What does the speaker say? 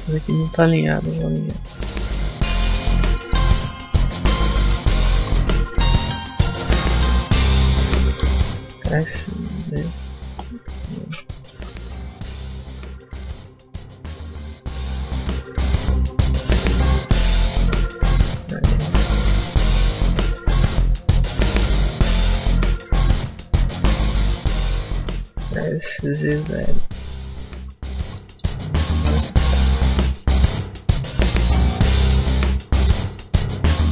Mas aqui não tá alinhado, vou alinhar. Cresce, Z. SZ0.